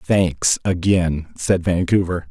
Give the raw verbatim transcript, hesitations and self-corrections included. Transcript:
"Thanks again," said Vancouver.